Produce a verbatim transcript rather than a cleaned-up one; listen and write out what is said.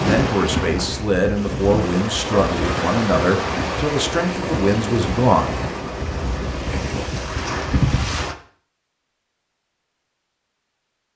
Then Space slid and the four winds struggled with one another until the strength of the winds was gone.